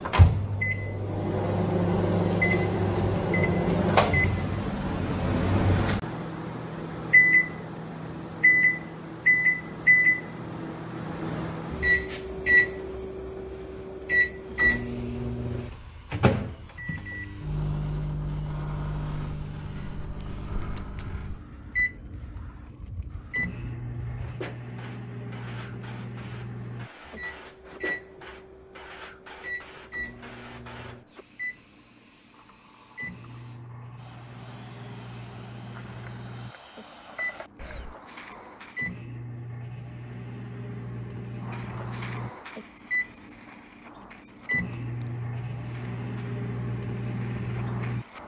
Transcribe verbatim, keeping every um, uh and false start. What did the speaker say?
(no speech)